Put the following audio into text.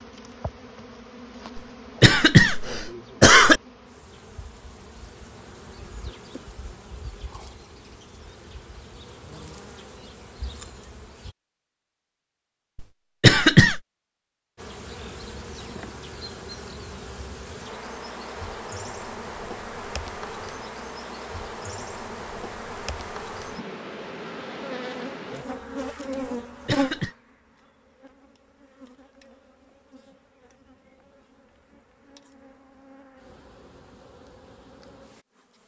(no speech)